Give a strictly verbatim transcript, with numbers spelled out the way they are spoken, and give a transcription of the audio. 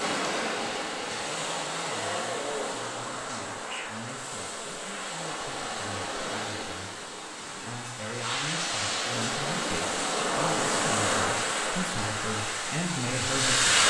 and made her